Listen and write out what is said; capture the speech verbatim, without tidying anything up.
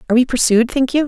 Are we pursued, think you?